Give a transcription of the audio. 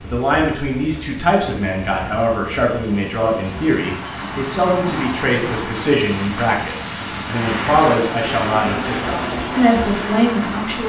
The line between these two types of man-god, however sharply we may draw it in theory, is seldom to be traced with precision in practice, and in the proverbs I shall not insist on. And as the flame of actual